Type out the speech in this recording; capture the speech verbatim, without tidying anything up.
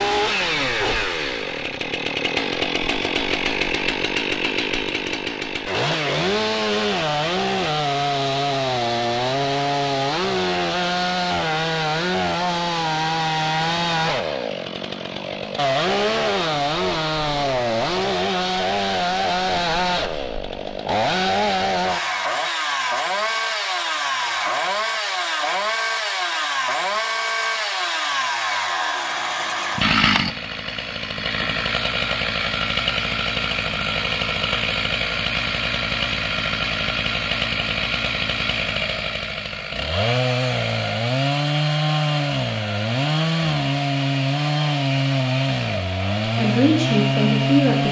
Reaching from the fear of the